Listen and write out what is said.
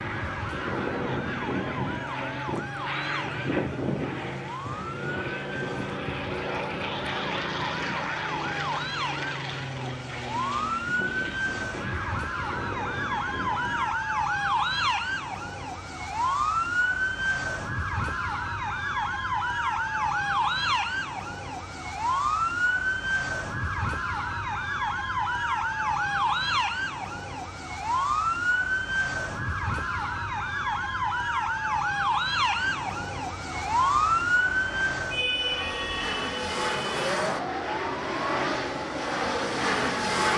(no speech)